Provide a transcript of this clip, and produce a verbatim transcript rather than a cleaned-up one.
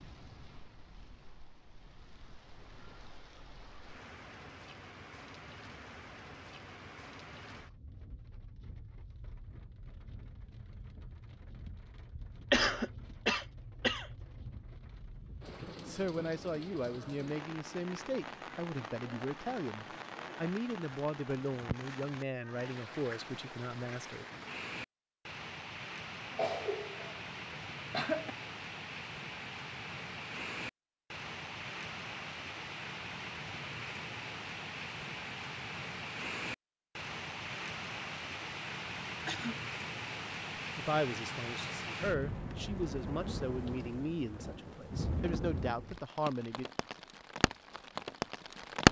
Sir, when I saw you, I was near making the same mistake. I would have betted you were Italian. I meet in the Bois de Boulogne a young man riding a horse which he cannot master. If I was astonished to see her, she was as much so in meeting me in such a place. There is no doubt that the harmony